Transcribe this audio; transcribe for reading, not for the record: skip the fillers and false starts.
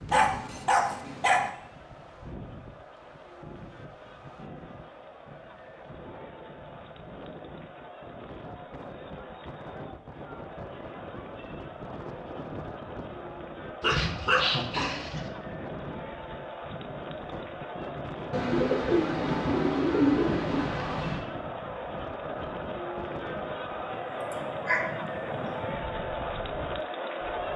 (no speech)